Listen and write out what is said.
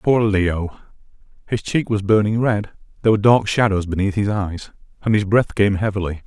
Poor Leo. His cheek was burning red, there were dark shadows beneath his eyes, and his breath came heavily.